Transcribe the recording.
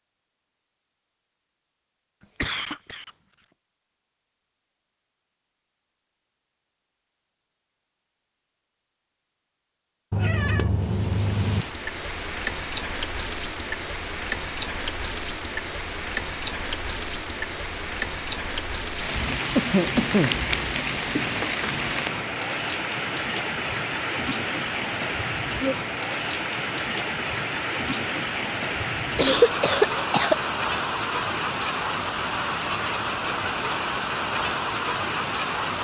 (no speech)